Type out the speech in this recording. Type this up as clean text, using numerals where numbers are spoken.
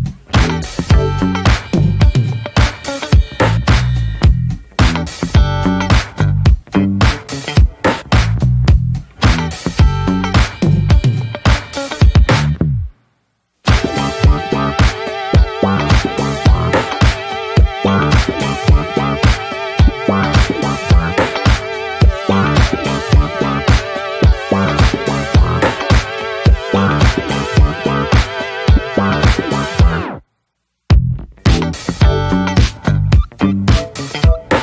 (no speech)